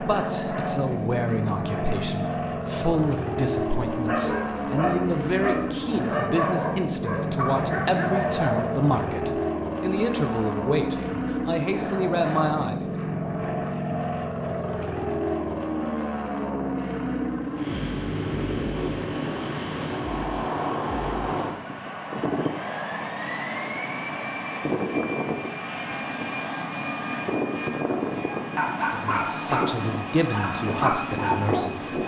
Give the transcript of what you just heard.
But it's a wearing occupation, full of disappointments, and needing the very keenest business instinct to watch every turn of the market. In the interval of waiting, I hastily ran my eye through such as is given to hospital nurses.